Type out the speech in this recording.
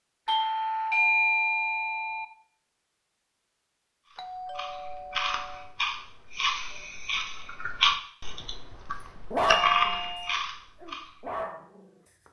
(no speech)